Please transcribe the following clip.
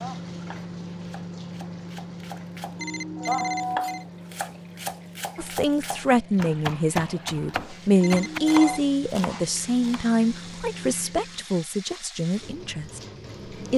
Nothing threatening in his attitude, merely an easy and at the same time quite respectful suggestion of interest.